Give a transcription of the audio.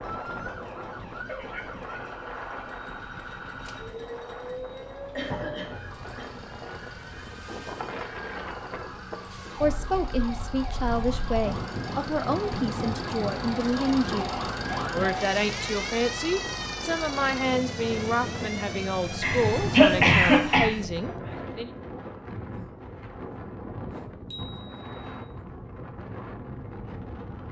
or spoke in his sweet childish way of her own peace and joy in believing in Jesus. Or if that ain't to your fancy, some of my hands being rough and having old scores on account of hazing.